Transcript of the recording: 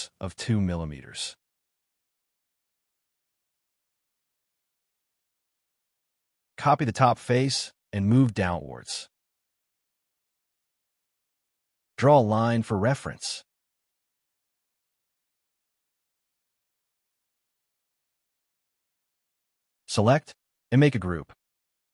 of 2 mm. Copy the top face and move downwards. Draw a line for reference. Select and make a group.